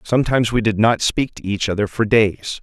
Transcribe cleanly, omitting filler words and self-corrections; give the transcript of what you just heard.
Sometimes we did not speak to each other for days.